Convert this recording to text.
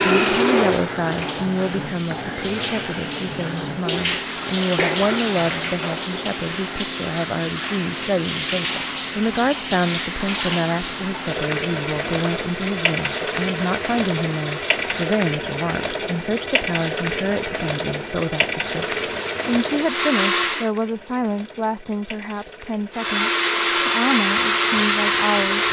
Beautiful the yellow side, and you will become like the pretty shepherdess who sang to mine, and you will have won the love of the handsome shepherd whose picture I have already seen you studying the princess. When the guards found that the prince had not asked for his supper as usual, they went into his room, and not finding him there, were very much alarmed, and searched the tower from turret to dungeon, but without success. When she had finished, there was a silence lasting perhaps 10 seconds. To Alma it seemed like hours.